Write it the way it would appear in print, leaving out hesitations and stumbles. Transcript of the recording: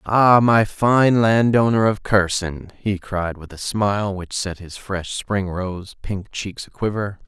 "Ah, my fine landowner of Kherson," he cried with a smile which set his fresh spring rose pink cheeks a-quiver.